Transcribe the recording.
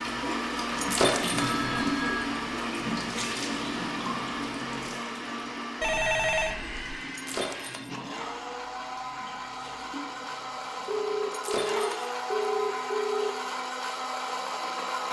(no speech)